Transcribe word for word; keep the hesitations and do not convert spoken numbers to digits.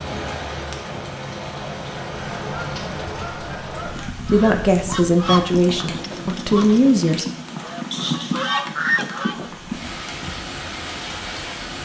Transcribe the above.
Do not guess his infatuation, or to amuse yourself.